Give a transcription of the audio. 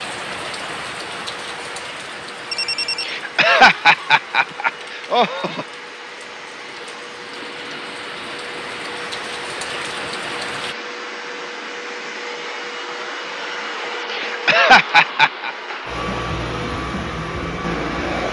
Oh.